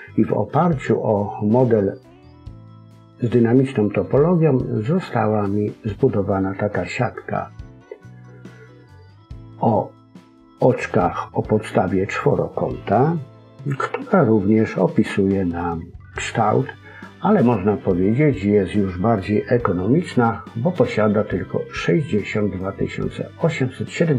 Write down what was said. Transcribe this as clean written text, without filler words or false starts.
i w oparciu o model z dynamiczną topologią została mi zbudowana taka siatka o oczkach o podstawie czworokąta, która również opisuje nam kształt, ale można powiedzieć, że jest już bardziej ekonomiczna, bo posiada tylko 62 870